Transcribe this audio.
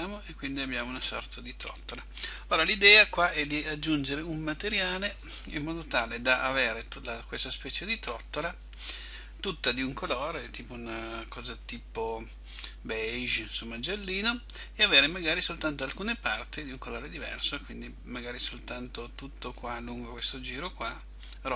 e quindi abbiamo una sorta di trottola. Ora l'idea qua è di aggiungere un materiale in modo tale da avere questa specie di trottola tutta di un colore, tipo una cosa tipo beige, insomma giallino, e avere magari soltanto alcune parti di un colore diverso, quindi magari soltanto tutto qua lungo questo giro qua